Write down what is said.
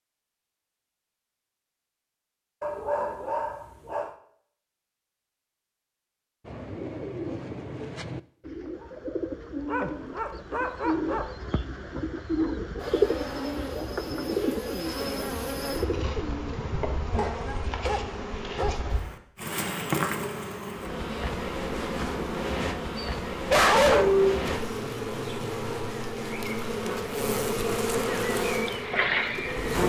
(no speech)